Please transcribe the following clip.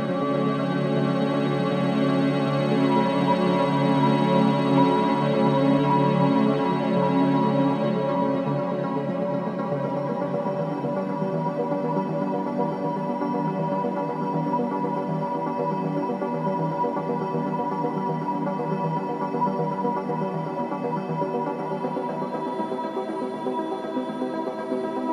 (no speech)